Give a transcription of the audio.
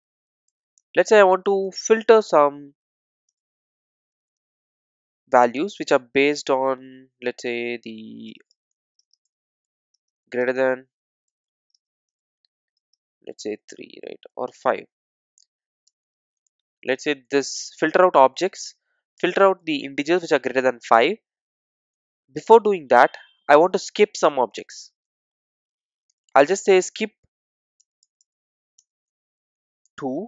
Let's say I want to filter some values which are based on, let's say, the greater than, let's say 3, right, or 5. Let's say this filter out objects, filter out the integers which are greater than 5. Before doing that, I want to skip some objects. I'll just say skip 2